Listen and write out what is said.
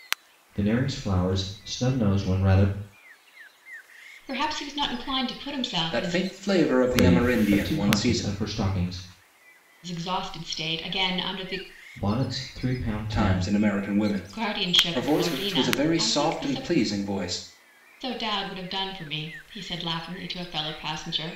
Daenerys Flowers, snub-nosed one rather. Perhaps he was not inclined to put himself. That faint flavor of the Amerindian one season for stockings. His exhausted state, again under the bonnet's 3-pound times in American women. Guardianship. Her voice was a very soft and pleasing voice. So Dad would have done for me, he said laughingly to a fellow passenger.